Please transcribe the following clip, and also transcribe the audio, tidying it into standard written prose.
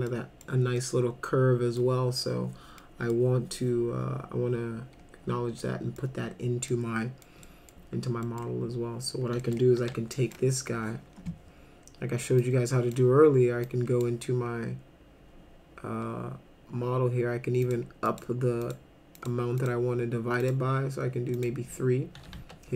a nice little curve as well. So I want to acknowledge that and put that into my model as well. So what I can do is I can take this guy, like I showed you guys how to do earlier. I can go into my model here. I can even up the amount that I want to divide it by, so I can do maybe 3.